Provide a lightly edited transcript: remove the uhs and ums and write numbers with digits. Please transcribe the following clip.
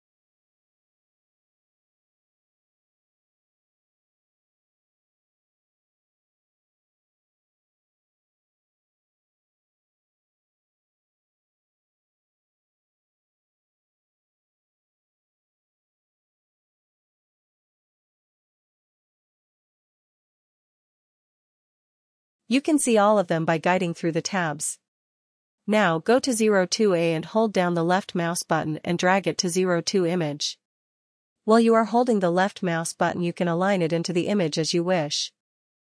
You can see all of them by guiding through the tabs. Now go to 02A and hold down the left mouse button and drag it to 02 image. While you are holding the left mouse button, you can align it into the image as you wish.